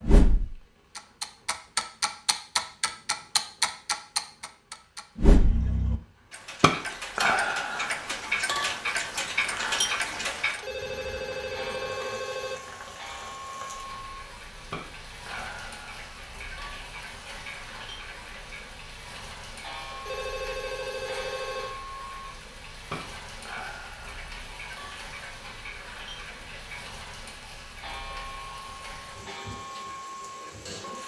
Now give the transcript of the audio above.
(no speech)